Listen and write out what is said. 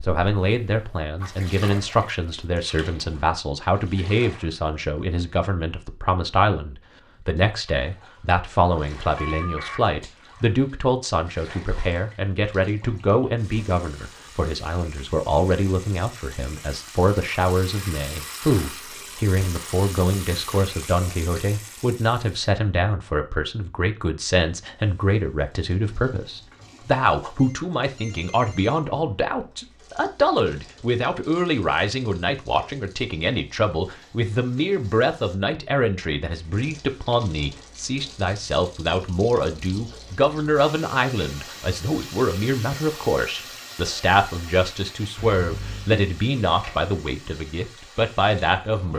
So having laid their plans and given instructions to their servants and vassals how to behave to Sancho in his government of the promised island, the next day, that following Clavileño's flight, the Duke told Sancho to prepare and get ready to go and be governor, for his islanders were already looking out for him as for the showers of May, who, hearing the foregoing discourse of Don Quixote, would not have set him down for a person of great good sense and greater rectitude of purpose. Thou, who to my thinking art beyond all doubt a dullard, without early rising or night watching or taking any trouble, with the mere breath of knight-errantry that is breathed upon thee, seest thyself without more ado governor of an island, as though it were a mere matter of course, the staff of justice to swerve, let it be not by the weight of a gift, but by that of